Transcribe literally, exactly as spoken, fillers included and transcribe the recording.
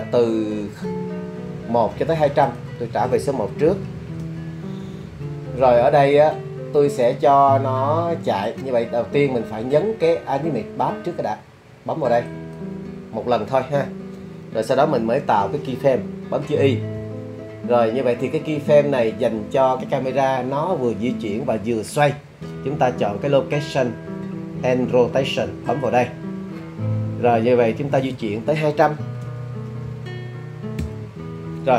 Từ một cho tới hai trăm, tôi trả về số một trước. Rồi ở đây á, tôi sẽ cho nó chạy. Như vậy đầu tiên mình phải nhấn cái Animate Path trước cái đã. Bấm vào đây một lần thôi ha. Rồi sau đó mình mới tạo cái keyframe, bấm chữ Y. Rồi như vậy thì cái keyframe này dành cho cái camera nó vừa di chuyển và vừa xoay. Chúng ta chọn cái Location and Rotation, bấm vào đây. Rồi như vậy chúng ta di chuyển tới hai trăm. Rồi